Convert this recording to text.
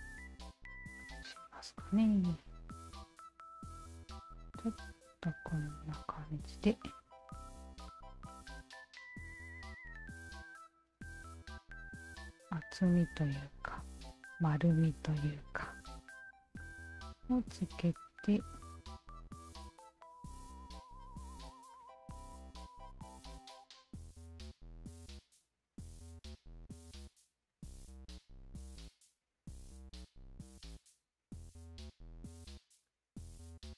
しますかね。ちょっとこんな感じで。厚みというか丸みというかをつけて、